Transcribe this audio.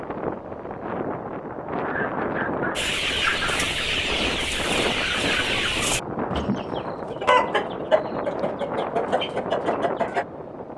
(no speech)